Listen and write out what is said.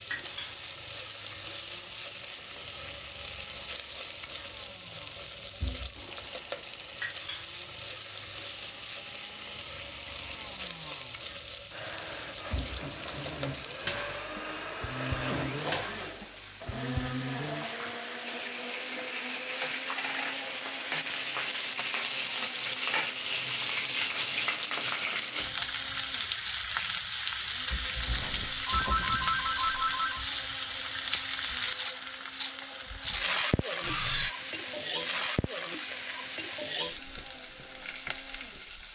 (no speech)